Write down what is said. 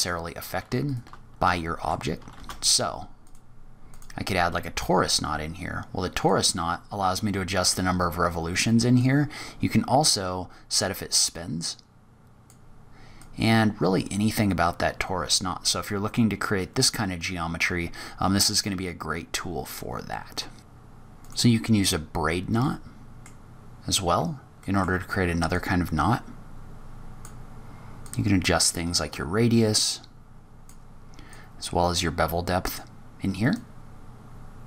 necessarily affected by your object. So I could add like a torus knot in here. Well, the torus knot allows me to adjust the number of revolutions in here. You can also set if it spins, and really anything about that torus knot. So if you're looking to create this kind of geometry, this is going to be a great tool for that. So you can use a braid knot as well in order to create another kind of knot. You can adjust things like your radius as well as your bevel depth in here.